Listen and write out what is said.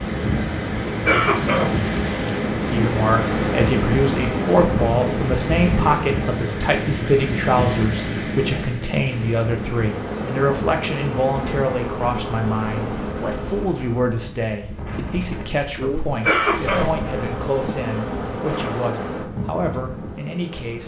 Even more, as he produced a fourth ball from the same pocket of his tightly fitting trousers which had contained the other 3, and the reflection involuntarily crossed my mind, what fools we were to stay. A decent catch for Point, if Point had been close in, which he wasn't. However, in any case,